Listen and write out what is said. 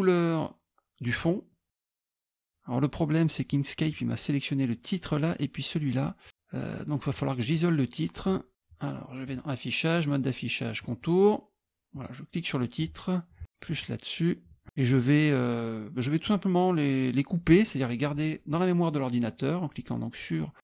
couleur du fond. Alors le problème c'est qu'Inkscape il m'a sélectionné le titre là et puis celui-là. Donc il va falloir que j'isole le titre. Alors je vais dans affichage, mode d'affichage, contour. Voilà, je clique sur le titre, plus là-dessus. Et je vais tout simplement les couper, c'est-à-dire les garder dans la mémoire de l'ordinateur en cliquant donc sur